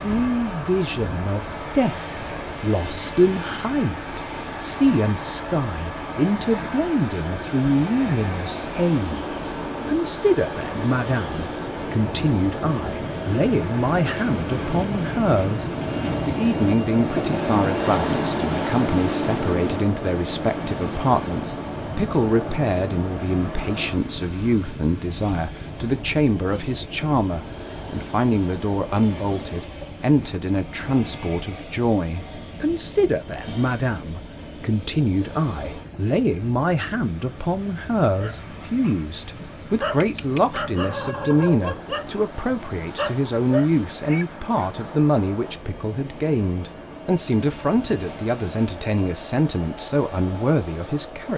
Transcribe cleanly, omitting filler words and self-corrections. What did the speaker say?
vision of depth lost in height, sea and sky interblending through luminous haze. Consider then, madame, continued I, laying my hand upon hers. The evening being pretty far advanced, and the company separated into their respective apartments, Pickle repaired, in all the impatience of youth and desire, to the chamber of his charmer, and finding the door unbolted, entered in a transport of joy. Consider then, madame, continued I, laying my hand upon hers, fused, with great loftiness of demeanour, to appropriate to his own use any part of the money which Pickle had gained, and seemed affronted at the other's entertaining a sentiment so unworthy of his character.